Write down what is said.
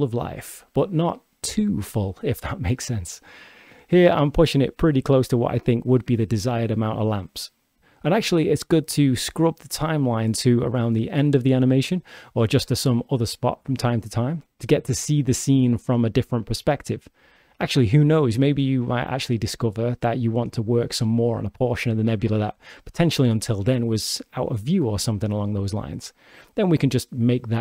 of life, but not too full, if that makes sense. Here I'm pushing it pretty close to what I think would be the desired amount of lamps. And actually it's good to scrub the timeline to around the end of the animation, or just to some other spot from time to time, to get to see the scene from a different perspective. Actually, who knows, maybe you might actually discover that you want to work some more on a portion of the nebula that potentially until then was out of view or something along those lines. Then we can just make that